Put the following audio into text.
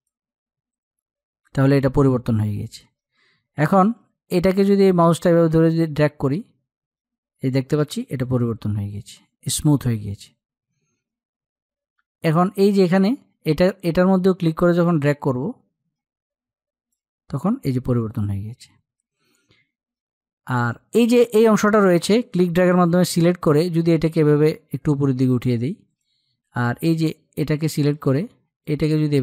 তাহলে এটা পরিবর্তন হয়ে গেছে। এখন এটাকে যদি এই মাউসটা এভাবে ধরে যদি ড্র্যাগ করি, এই দেখতে পাচ্ছি এটা পরিবর্তন হয়ে গেছে, স্মুথ হয়ে গিয়েছে। এখন এই যে এখানে এটার মধ্যেও ক্লিক করে যখন ড্র্যাগ করব তখন এই যে পরিবর্তন হয়ে গেছে। আর এই যে এই অংশটা রয়েছে ক্লিক ড্র্যাগের মাধ্যমে সিলেক্ট করে যদি এটাকে এভাবে একটু উপরের দিকে উঠিয়ে দিই, আর এই যে এটাকে সিলেক্ট করে এটাকে যদি